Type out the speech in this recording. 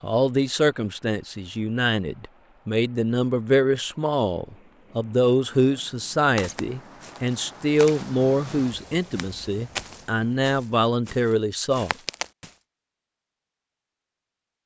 All these circumstances united made the number very small of those whose society, and still more whose intimacy, I now voluntarily sought.